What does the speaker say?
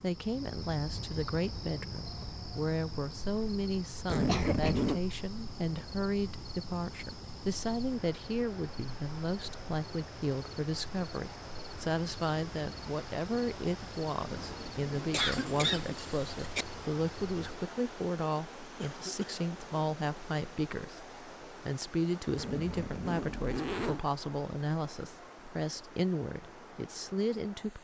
They came at last to the great bedroom, where were so many signs of agitation and hurried departure. Deciding that here would be the most likely field for discovery, satisfied that whatever it was in the beaker wasn't explosive, the liquid was quickly poured off into 16 small half-pint beakers and speeded to as many different laboratories for possible analysis. Pressed inward, it slid into